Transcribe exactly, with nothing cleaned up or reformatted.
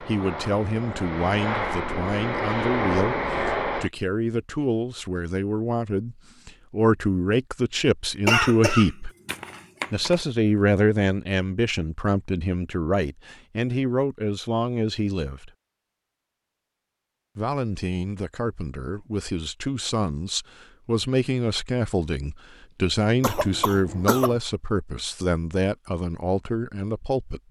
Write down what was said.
He would tell him to wind the twine on the wheel, to carry the tools where they were wanted, or to rake the chips into a heap. Necessity rather than ambition prompted him to write, and he wrote as long as he lived. Valentine the carpenter, with his two sons, was making a scaffolding designed to serve no less a purpose than that of an altar and a pulpit.